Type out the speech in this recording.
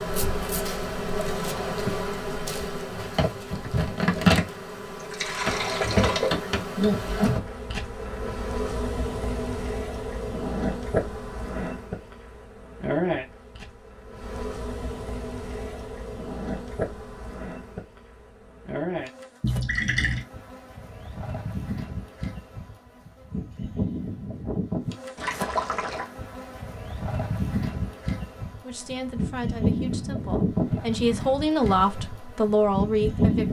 All right. All right. Which stands in front of a huge temple, and she is holding aloft the laurel wreath of victory.